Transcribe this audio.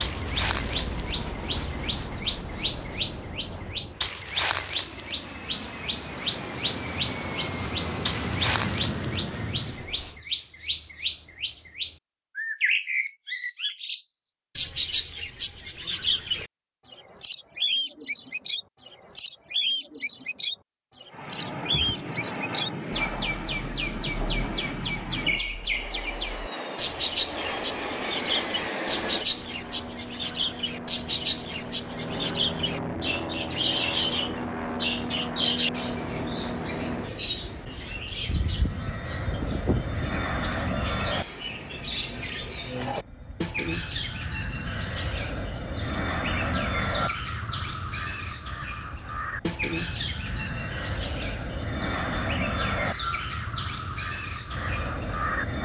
(no speech)